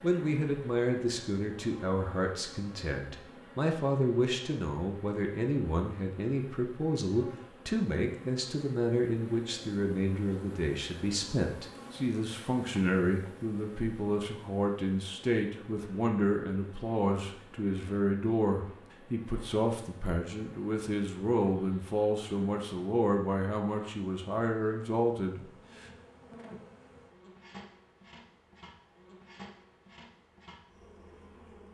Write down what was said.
When we had admired the schooner to our heart's content, my father wished to know whether any one had any proposal to make as to the manner in which the remainder of the day should be spent. See this functionary, who the people escort in state with wonder and applause to his very door. He puts off the pageant with his robe and falls so much the lower by how much he was higher exalted.